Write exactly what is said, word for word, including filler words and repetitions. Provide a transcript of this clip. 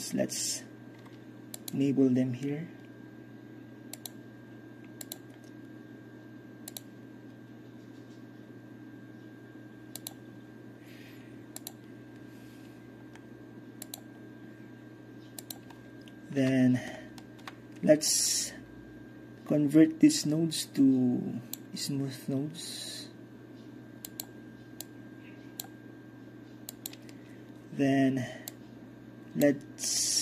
So let's label them here. Then let's convert these nodes to smooth nodes. Then let's